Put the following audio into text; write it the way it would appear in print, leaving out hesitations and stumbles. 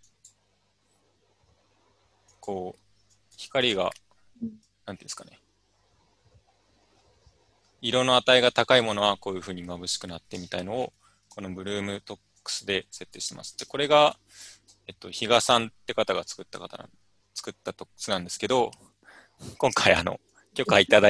こう光がなんていうんですかね、色の値が高いものはこういうふうに眩しくなってみたいのをこのブルームトックスで設定してます。でこれが比嘉さんって方が作った特質なんですけど、今回許可いただ